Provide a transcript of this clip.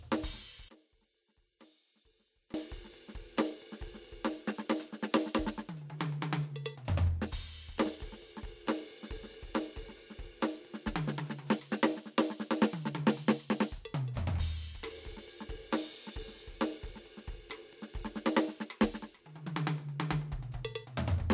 (no speech)